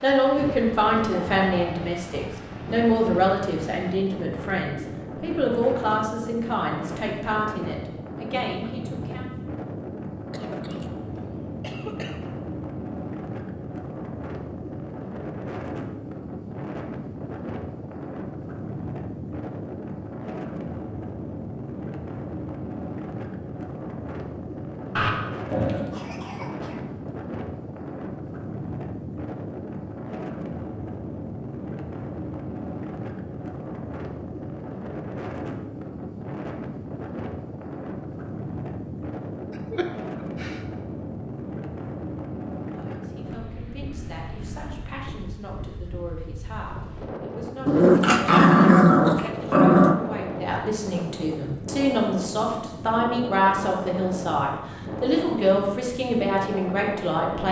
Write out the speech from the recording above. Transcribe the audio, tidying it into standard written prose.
No longer confined to the family and domestics no more the relatives and intimate friends people of all classes and kinds take part in it. Again he took counsel. He felt convinced that, if such passions knocked at the door of his heart, it was not hesitation which kept the Trojan away without listening to them. Soon on the soft, thymy grass of the hillside, the little girl, frisking about him in great delight, played